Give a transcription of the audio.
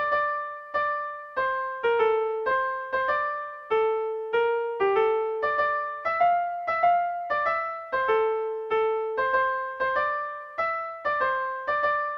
(no speech)